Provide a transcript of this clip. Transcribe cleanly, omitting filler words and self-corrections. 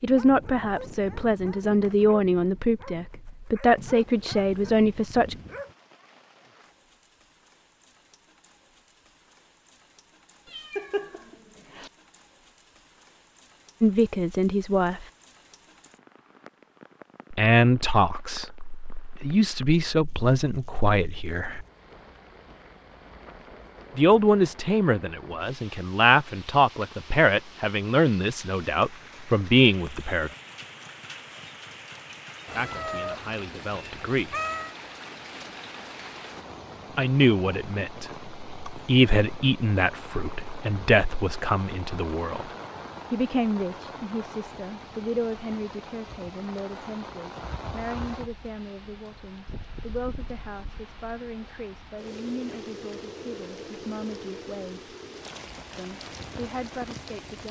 It was not perhaps so pleasant as under the awning on the poop deck, but that sacred shade was only for such Vickers and his wife. Anne talks. It used to be so pleasant and quiet here. The old one is tamer than it was, and can laugh and talk like the parrot, having learned this, no doubt, from being with the parrot. Faculty in a highly developed degree. I knew what it meant. Eve had eaten that fruit, and death was come into the world. He became rich, and his sister, the widow of Henry de Kirkhaven, Lord of Hemsley, marrying into the family of the Wottons. The wealth of the house was farther increased by the union of his daughter Sybil with Marmaduke Wade, who had but escaped the